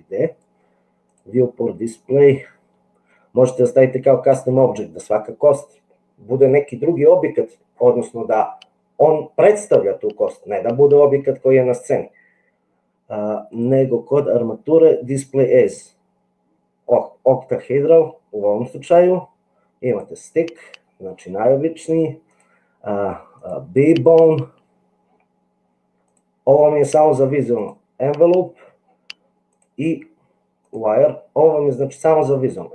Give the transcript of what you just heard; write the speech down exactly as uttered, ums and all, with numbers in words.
Де? Viewport display. Možete da stavite kao custom object, da svaka kost bude neki drugi objekat, odnosno da on predstavlja tu kost, ne da bude objekat koji je na sceni. Uh, nego kod armature display as octahedral u ovom slučaju imate stick, znači najobičniji, uh, uh, B-bone, ovo mi je samo za vizualno envelope i wire, ovo mi je znači samo za vizualno.